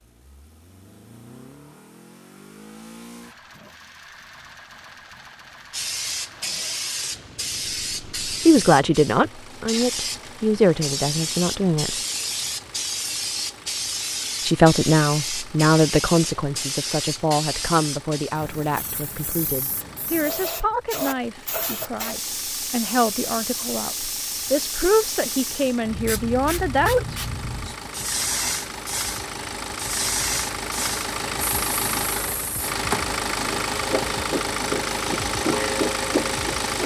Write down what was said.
He was glad she did not, and yet he was irritated at her for not doing it. She felt it now that the consequences of such a fall had come before the outward act was completed. "Here is his pocket knife," he cried, and held the article up. "This proves that he came in here beyond a doubt."